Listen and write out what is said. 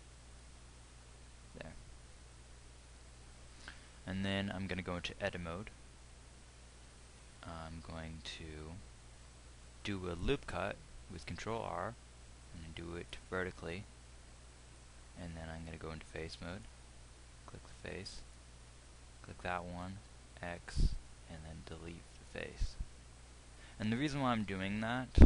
There. And then I'm going to go into edit mode. I'm going to do a loop cut with Control R and do it vertically. And then I'm going to go into face mode. Click the face. Click that one, X, and then delete the face. And the reason why I'm doing that